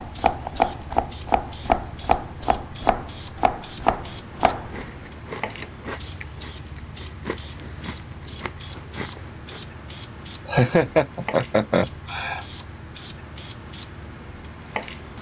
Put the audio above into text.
(no speech)